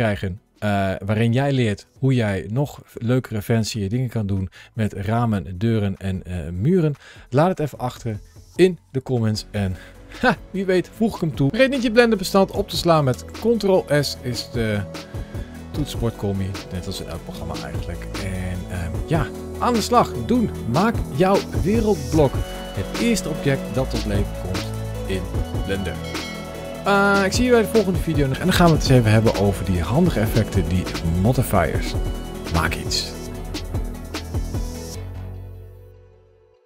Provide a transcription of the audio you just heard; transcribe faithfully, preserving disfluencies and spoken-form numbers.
krijgen. Uh, waarin jij leert hoe jij nog leukere, fancier dingen kan doen met ramen, deuren en uh, muren. Laat het even achter in de comments en ha, wie weet voeg ik hem toe. Vergeet niet je blenderbestand op te slaan met control S is de toetsenbord combi. Net als in elk programma eigenlijk. En um, ja, aan de slag. Doen. Maak jouw wereldblok. Het eerste object dat tot leven komt in Blender. Uh, ik zie je bij de volgende video nog. En dan gaan we het eens even hebben over die handige effecten, die modifiers. Maak iets.